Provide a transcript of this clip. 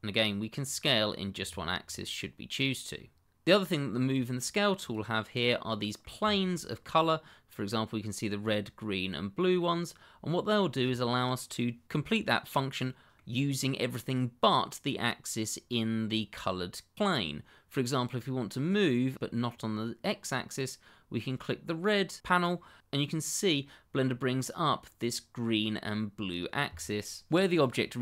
And again, we can scale in just one axis should we choose to. The other thing that the Move and the Scale tool have here are these planes of colour. For example, we can see the red, green and blue ones, and what they'll do is allow us to complete that function using everything but the axis in the coloured plane. For example, if we want to move but not on the x-axis, we can click the red panel and you can see Blender brings up this green and blue axis where the object